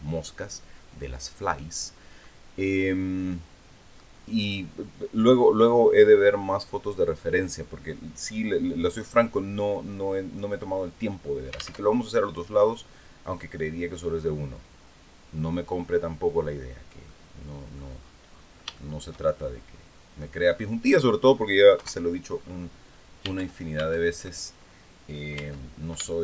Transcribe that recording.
moscas, de las flies. Y luego he de ver más fotos de referencia, porque sí, le soy franco, no me he tomado el tiempo de ver. Así que lo vamos a hacer a los dos lados, aunque creería que solo es de uno. No me compre tampoco la idea, que no se trata de que me crea pijuntillas, sobre todo porque ya se lo he dicho una infinidad de veces. No soy